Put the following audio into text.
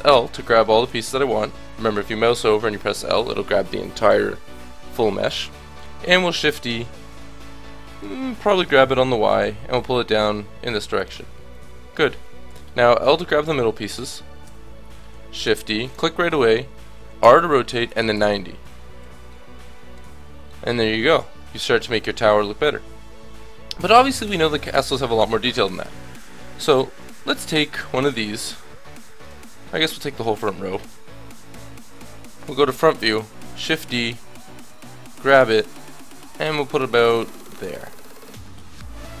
L to grab all the pieces that I want. Remember, if you mouse over and you press L, it'll grab the entire full mesh. And we'll Shift D, probably grab it on the Y, and we'll pull it down in this direction. Good. Now L to grab the middle pieces, Shift D, click right away, R to rotate, and then 90. And there you go. You start to make your tower look better. But obviously we know the castles have a lot more detail than that. So let's take one of these. I guess we'll take the whole front row. We'll go to front view, Shift D, grab it, and we'll put it about there.